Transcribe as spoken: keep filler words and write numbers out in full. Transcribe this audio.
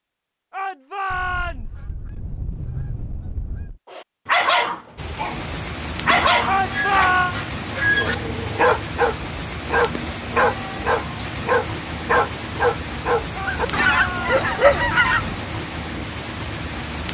Advance! Advance!